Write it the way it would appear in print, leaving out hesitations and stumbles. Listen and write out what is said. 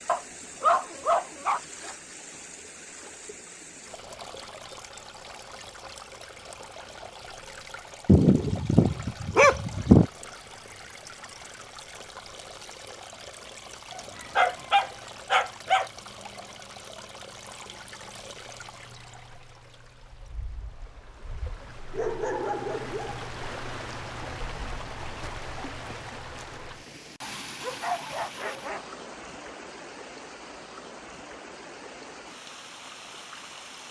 (no speech)